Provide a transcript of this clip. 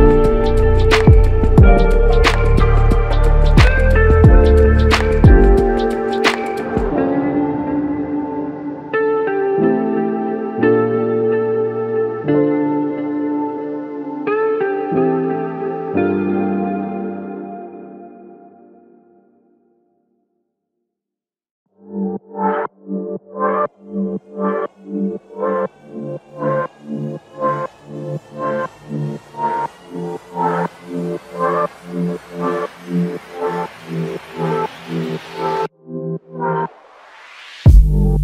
(no speech)